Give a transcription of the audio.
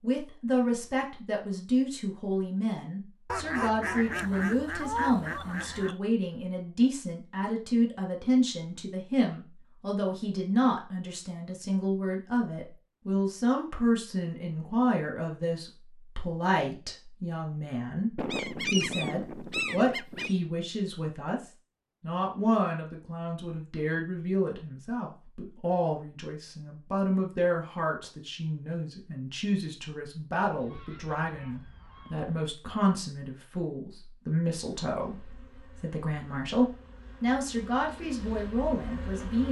With the respect that was due to holy men, Sir Godfrey removed his helmet and stood waiting in a decent attitude of attention to the hymn, although he did not understand a single word of it. "Will some person inquire of this polite young man," he said, "what he wishes with us?" Not one of the clowns would have dared reveal it himself, but all rejoice in the bottom of their hearts that she knows it and chooses to risk battle with the dragon, that most consummate of fools, the mistletoe, said the Grand Marshal. Now Sir Godfrey's boy Roland was being